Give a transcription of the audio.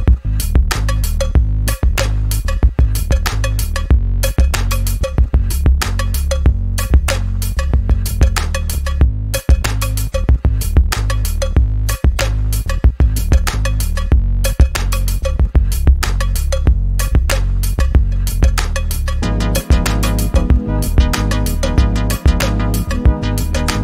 (no speech)